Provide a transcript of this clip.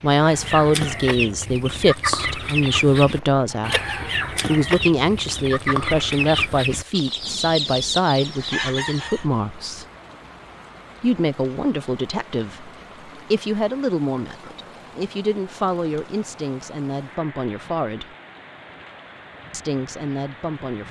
My eyes followed his gaze. They were fixed on Monsieur Robert Darzac, who was looking anxiously at the impression left by his feet side by side with the elegant footmarks. "You'd make a wonderful detective if you had a little more method, if you didn't follow your instincts and that bump on your forehead."